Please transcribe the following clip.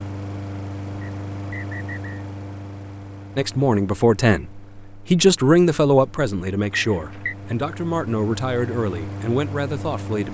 Next morning before 10. He'd just ring the fellow up presently to make sure, and Dr. Martineau retired early and went rather thoughtfully to